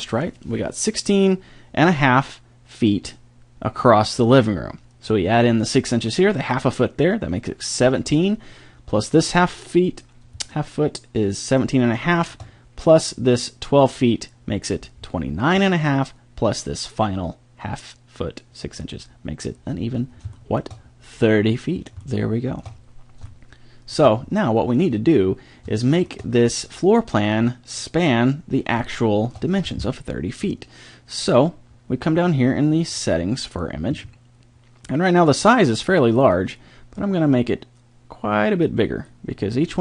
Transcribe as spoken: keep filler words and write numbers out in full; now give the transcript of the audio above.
right? We got sixteen and a half feet across the living room. So we add in the six inches here, the half a foot there, that makes it seventeen, plus this half feet, half foot is seventeen and a half, plus this twelve feet makes it twenty-nine and a half, plus this final half foot, six inches, makes it an even, what, thirty feet. There we go. So now what we need to do is make this floor plan span the actual dimensions of thirty feet. So we come down here in the settings for our image, and right now the size is fairly large, but I'm going to make it quite a bit bigger because each one